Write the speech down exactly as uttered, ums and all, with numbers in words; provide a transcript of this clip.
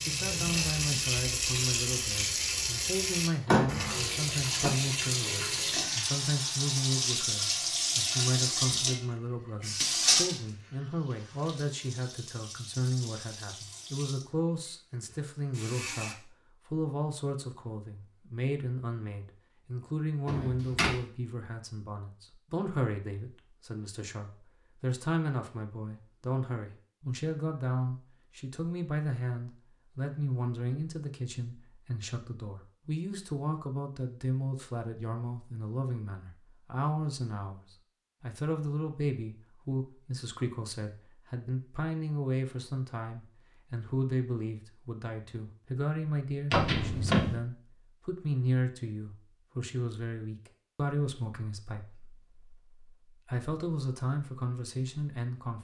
She sat down by my side on my little bed and holding my hand and sometimes telling me true words and sometimes smoothing it with her, as she might have comforted my little brother, told me, in her way, all that she had to tell concerning what had happened. It was a close and stifling little shop, full of all sorts of clothing, made and unmade, including one window full of beaver hats and bonnets. "Don't hurry, David," said Mister Sharp. "There's time enough, my boy. Don't hurry." When she had got down, she took me by the hand, led me wandering into the kitchen, and shut the door. We used to walk about that dim old flat at Yarmouth in a loving manner, hours and hours. I thought of the little baby who, Missus Creakle said, had been pining away for some time, and who, they believed, would die too. "Peggy, my dear," she said then, "put me nearer to you," for she was very weak. Peggy was smoking his pipe. I felt it was a time for conversation and conference.